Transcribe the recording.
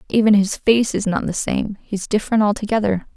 Even his face is not the same. He's different altogether.